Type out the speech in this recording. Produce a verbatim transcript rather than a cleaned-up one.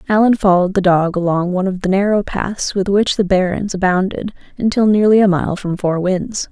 Alan followed the dog along one of the narrow paths with which the barrens abounded until nearly a mile from Four Winds.